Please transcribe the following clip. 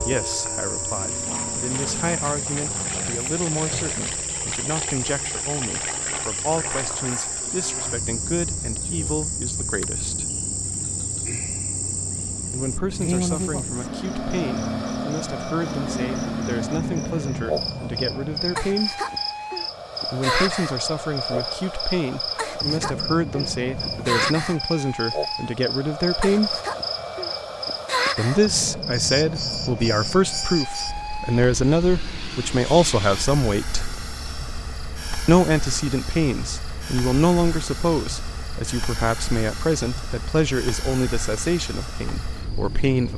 Yes, I replied, but in this high argument we should be a little more certain, and should not conjecture only, for of all questions, this respecting good and evil is the greatest. And when persons are suffering from acute pain, you must have heard them say that there is nothing pleasanter than to get rid of their pain. And when persons are suffering from acute pain, you must have heard them say that there is nothing pleasanter than to get rid of their pain. And this, I said, will be our first proof, and there is another which may also have some weight. No antecedent pains, and you will no longer suppose, as you perhaps may at present, that pleasure is only the cessation of pain, or pain